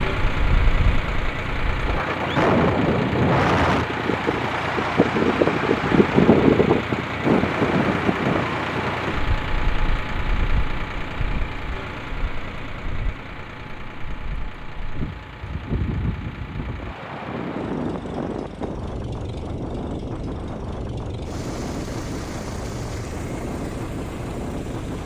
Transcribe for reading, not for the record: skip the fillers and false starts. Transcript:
(no speech)